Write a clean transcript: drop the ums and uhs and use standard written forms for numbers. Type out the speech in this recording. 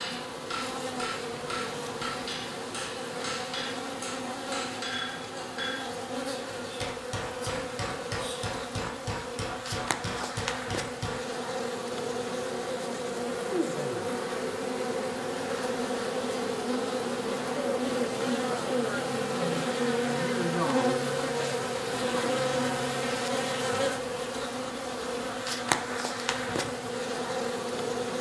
(no speech)